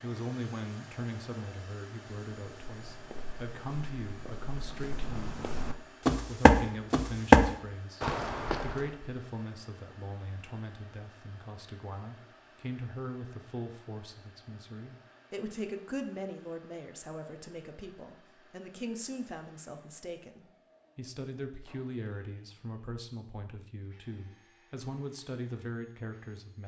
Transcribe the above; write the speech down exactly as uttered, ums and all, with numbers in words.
It was only when, turning suddenly to her, he blurted out twice, "I've come to you. I've come straight to you," without being able to finish his phrase. The great pitifulness of that lonely and tormented death in Costaguana came to her with the full force of its misery. It would take a good many Lord Mayors, however, to make a people, and the king soon found himself mistaken. He studied their peculiarities from a personal point of view, too, as one would study the varied characters of men.